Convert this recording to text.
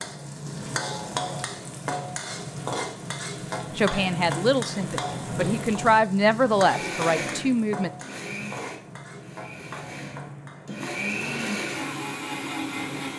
Chopin had little sympathy, but he contrived nevertheless to write 2 movements.